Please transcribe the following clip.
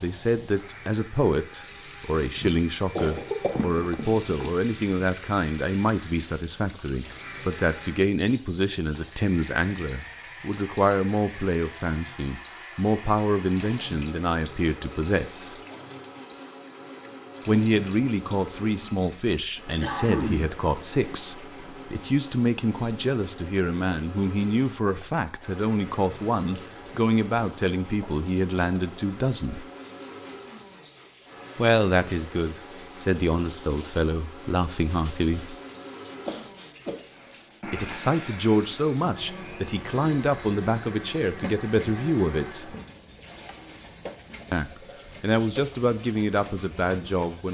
They said that as a poet, or a shilling shocker, or a reporter, or anything of that kind, I might be satisfactory, but that to gain any position as a Thames angler would require more play of fancy, more power of invention than I appeared to possess. When he had really caught 3 small fish and said he had caught 6, it used to make him quite jealous to hear a man whom he knew for a fact had only caught 1 going about telling people he had landed 24. "Well, that is good," said the honest old fellow, laughing heartily. It excited George so much that he climbed up on the back of a chair to get a better view of it. And I was just about giving it up as a bad job when